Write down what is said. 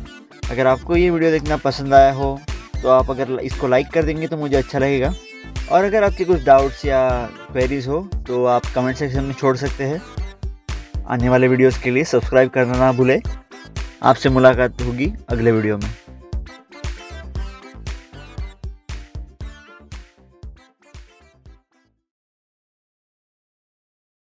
अगर आपको ये वीडियो देखना पसंद आया हो तो आप अगर इसको लाइक कर देंगे तो मुझे अच्छा लगेगा। और अगर आपके कुछ डाउट्स या क्वेरीज़ हो तो आप कमेंट सेक्शन में छोड़ सकते हैं। आने वाले वीडियोस के लिए सब्सक्राइब करना ना भूलें। आपसे मुलाकात होगी अगले वीडियो में।